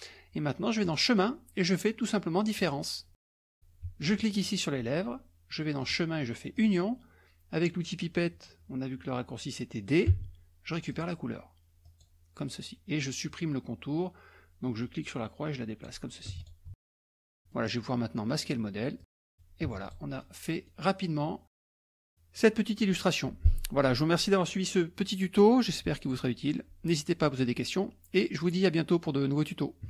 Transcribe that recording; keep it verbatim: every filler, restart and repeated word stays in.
Et maintenant je vais dans chemin et je fais tout simplement différence. Je clique ici sur les lèvres, je vais dans chemin et je fais union. Avec l'outil pipette, on a vu que le raccourci c'était D, je récupère la couleur, comme ceci. Et je supprime le contour, donc je clique sur la croix et je la déplace, comme ceci. Voilà, je vais pouvoir maintenant masquer le modèle. Et voilà, on a fait rapidement cette petite illustration. Voilà, je vous remercie d'avoir suivi ce petit tuto, j'espère qu'il vous sera utile. N'hésitez pas à poser des questions, et je vous dis à bientôt pour de nouveaux tutos.